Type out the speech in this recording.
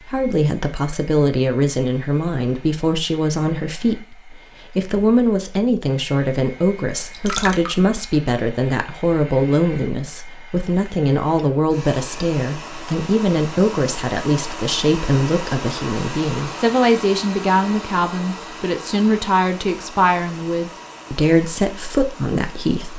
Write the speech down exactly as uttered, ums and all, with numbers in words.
Hardly had the possibility arisen in her mind before she was on her feet. If the woman was anything short of an ogress, her cottage must be better than that horrible loneliness, with nothing in all the world but a stair, and even an ogress had at least the shape and look of a human being. Civilization began in the cabin, but it soon retired to expire in the woods. Dared set foot on that heath,